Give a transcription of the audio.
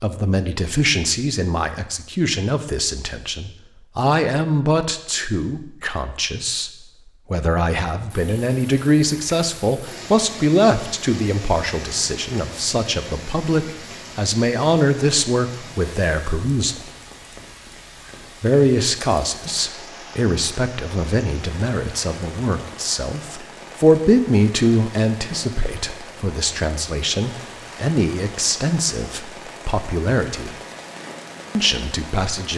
Of the many deficiencies in my execution of this intention, I am but too conscious. Whether I have been in any degree successful must be left to the impartial decision of such of the public as may honor this work with their perusal. Various causes, irrespective of any demerits of the work itself, forbid me to anticipate for this translation any extensive popularity. Attention to passages